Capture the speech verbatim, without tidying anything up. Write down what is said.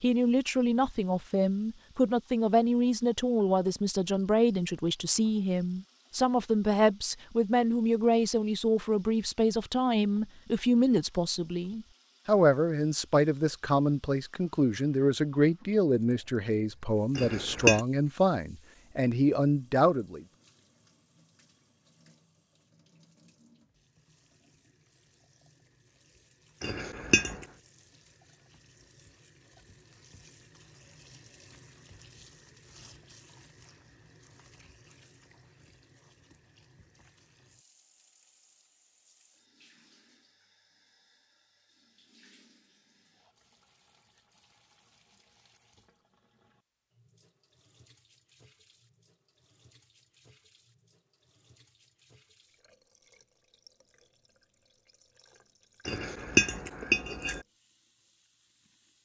He knew literally nothing of him, could not think of any reason at all why this Mister John Braden should wish to see him. Some of them, perhaps, with men whom your Grace only saw for a brief space of time, a few minutes possibly. However, in spite of this commonplace conclusion, there is a great deal in Mister Hay's poem that is strong and fine, and he undoubtedly